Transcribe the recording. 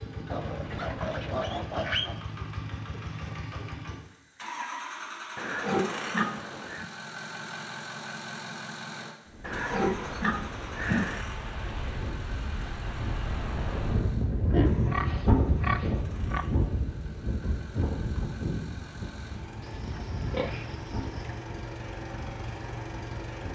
(no speech)